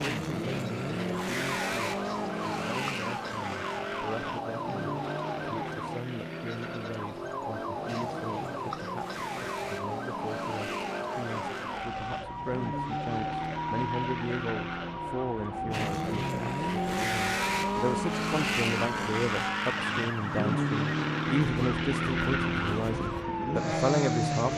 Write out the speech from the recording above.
Grown a few times, many hundred years old, fallen a few hours later. There was such quantity on the bank of the river, upstream and downstream, even to the most distant point of the horizon, that the felling of this half